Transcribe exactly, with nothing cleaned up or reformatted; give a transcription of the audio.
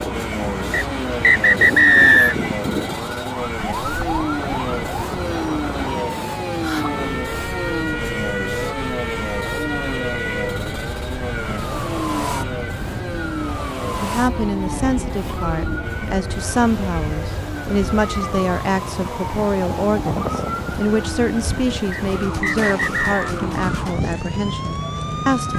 Happen in the sensitive part as to some powers, inasmuch as they are acts of corporeal organs, in which certain species may be preserved apart from actual apprehension, as to